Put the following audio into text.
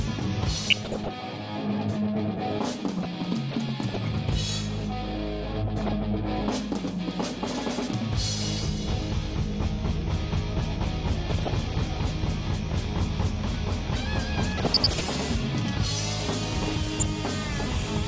(no speech)